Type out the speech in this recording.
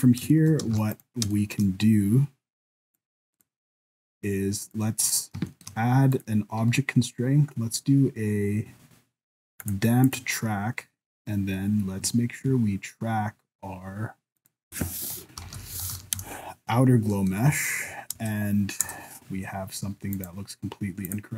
from here, what we can do is let's add an object constraint. Let's do a damped track, and then let's make sure we track our outer glow mesh, and we have something that looks completely incorrect.